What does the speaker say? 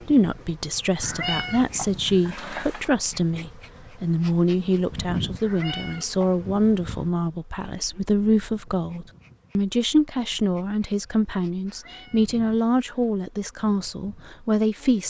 "Do not be distressed about that," said she, "but trust in me." In the morning he looked out of the window and saw a wonderful marble palace with a roof of gold. Magician Kaschnur and his companions meet in a large hall at this castle, where they feast